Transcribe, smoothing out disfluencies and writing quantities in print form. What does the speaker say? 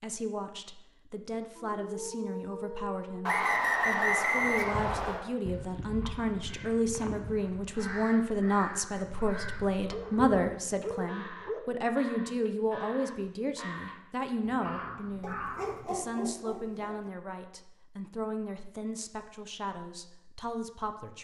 As he watched, the dead flat of the scenery overpowered him, but he was fully alive to the beauty of that untarnished early summer green which was worn for the knots by the poorest blade. "Mother," said Clem, "whatever you do, you will always be dear to me. That you know," the sun sloping down on their right and throwing their thin spectral shadows, tall as poplar trees.